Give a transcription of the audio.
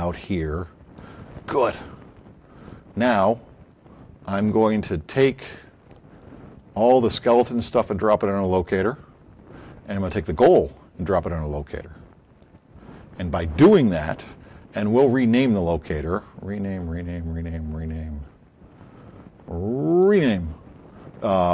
out here. Good. Now I'm going to take all the skeleton stuff and drop it on a locator, and I'm going to take the goal and drop it on a locator. And by doing that, and we'll rename the locator, rename.